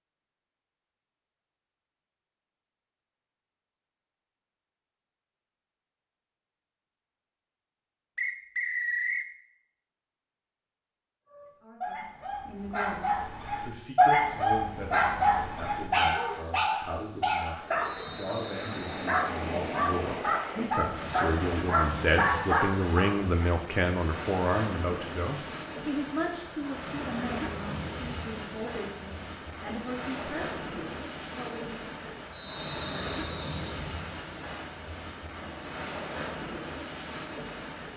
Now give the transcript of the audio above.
The secret's no impediment, Apple mascot, powdered with nuts, jaw bangers making malt loaf. Hey, Professor, Yodelman said, slipping the ring of the milk can on her forearm and about to go. He was much too acute a man to see through folded things, and it was his first case. What would he do?